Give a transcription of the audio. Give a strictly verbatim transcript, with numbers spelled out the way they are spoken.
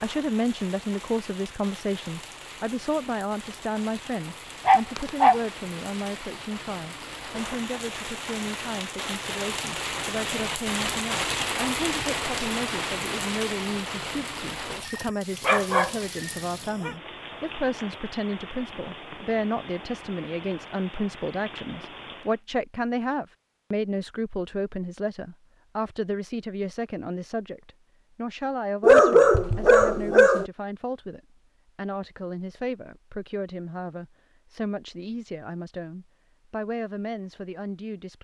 I should have mentioned that in the course of this conversation I besought my aunt to stand my friend, and to put in a word for me on my approaching trial, and to endeavour to procure me time for consideration, if I could obtain nothing else. I intend to take proper notice of the ignoble means he stoops to, to come at his early intelligence of our family. If persons pretending to principle bear not their testimony against unprincipled actions, what check can they have? I made no scruple to open his letter, after the receipt of your second on this subject, nor shall I of answer it, as I have no reason to find fault with it. An article in his favour procured him, however, so much the easier, I must own, by way of amends for the undue displeasure